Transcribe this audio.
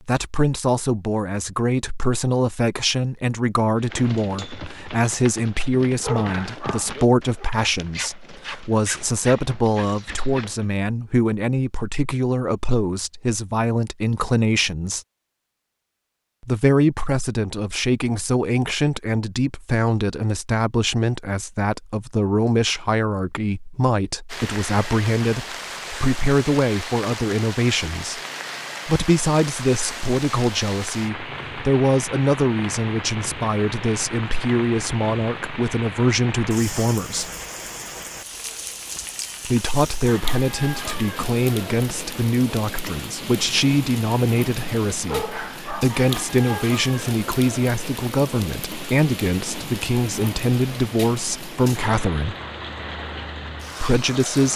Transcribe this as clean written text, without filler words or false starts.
that Prince also bore as great personal affection and regard to more, as his imperious mind, the sport of passions, was susceptible of towards a man who in any particular opposed his violent inclinations. The very precedent of shaking so ancient and deep-founded an establishment as that of the Romish hierarchy might, it was apprehended, prepare the way for other innovations. But besides this political jealousy, there was another reason which inspired this imperious monarch with an aversion to the reformers. They taught their penitent to declaim against the new doctrines, which she denominated heresy, against innovations in ecclesiastical government, and against the king's intended divorce from Catherine. Prejudices